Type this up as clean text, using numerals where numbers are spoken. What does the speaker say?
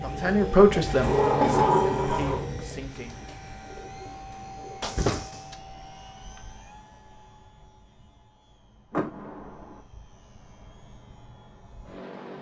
Tiny approaches them, the field sinking.